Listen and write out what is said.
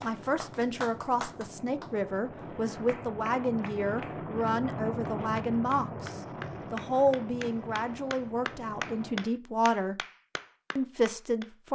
My first venture across the Snake River was with the wagon gear run over the wagon box, the hole being gradually worked out into deep water and fisted